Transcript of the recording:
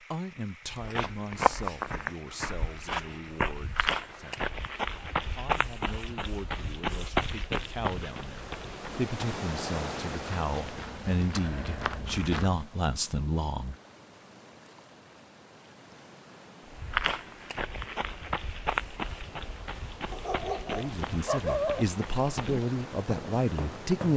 I am tired myself of your cells and your rewards, said he. I have no reward for you unless you take that cow down there." They betook themselves to the cow, and indeed she did not last them long. Gravely considered is the possibility of that writing taking